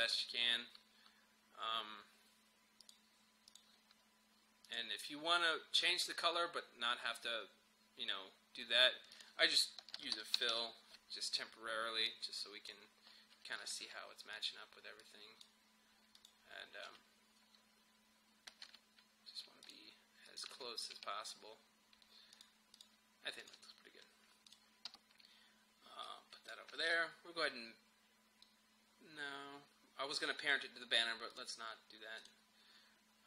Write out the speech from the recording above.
best you can. And if you want to change the color but not have to, you know, do that, I just use a fill just temporarily, just so we can kind of see how it's matching up with everything. And just want to be as close as possible. I think that looks pretty good. Put that over there. We'll go ahead and... No, I was going to parent it to the banner, but let's not do that.